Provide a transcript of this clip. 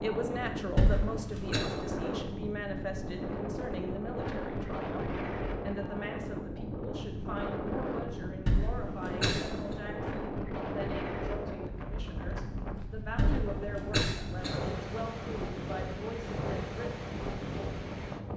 It was natural that most of the ecstasy should be manifested concerning the military triumph, and that the mass of the people should find more pleasure in glorifying General Jackson than in exalting the commissioners. The value of their work, however, was well proved by the voices and written of the people.